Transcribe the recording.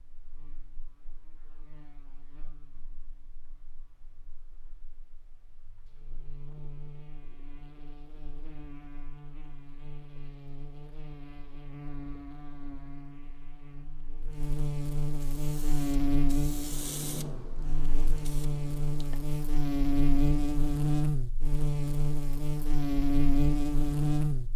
(no speech)